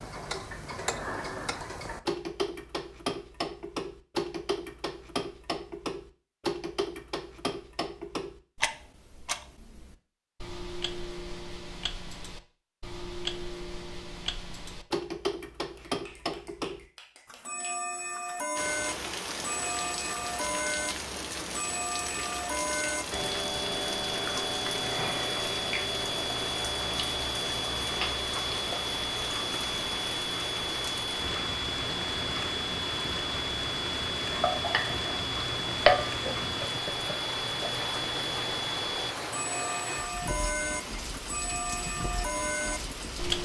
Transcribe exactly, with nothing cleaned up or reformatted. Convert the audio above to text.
(no speech)